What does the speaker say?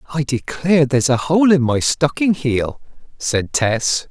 "I declare there's a hole in my stocking heel," said Tess.